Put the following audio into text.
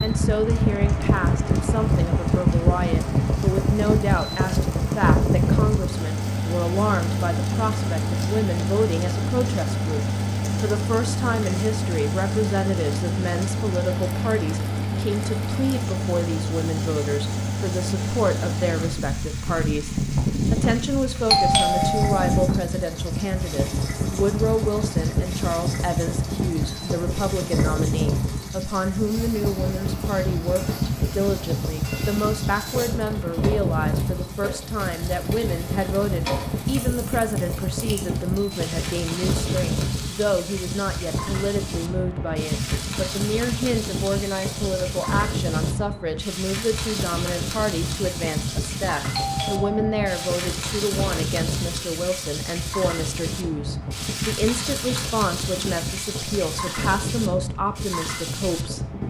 And so the hearing passed in something of a verbal riot, but with no doubt as to the fact that congressmen were alarmed by the prospect of women voting as a protest group. For the first time in history, representatives of men's political parties came to plead before these women voters for the support of their respective parties. Attention was focused on the two rival presidential candidates, Woodrow Wilson and Charles Evans Hughes, the Republican nominee, upon whom the new Women's Party worked diligently. The most backward member realized for the first time that women had voted. Even the president perceived that the movement had gained new strength, though he was not yet politically moved by it. But the mere hint of organized political action on suffrage had moved the two dominant parties to advance a step. The women there voted 2-1 against Mr. Wilson and for Mr. Hughes. The instant response which met this appeal surpassed the most optimistic hopes.